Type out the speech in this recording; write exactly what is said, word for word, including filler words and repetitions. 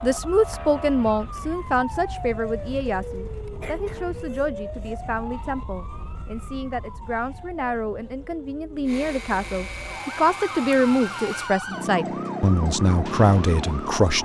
The smooth-spoken monk soon found such favor with Ieyasu that he chose Tsujoji to be his family temple, and seeing that its grounds were narrow and inconveniently near the castle, he caused it to be removed to its present site. One was now crowded and crushed